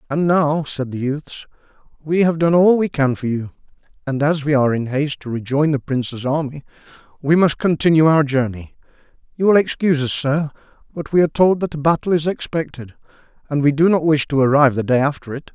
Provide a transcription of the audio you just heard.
"And now," said the youths, "we have done all we can for you, and as we are in haste to rejoin the prince's army, we must continue our journey. You will excuse us, sir, but we are told that a battle is expected, and we do not wish to arrive the day after it."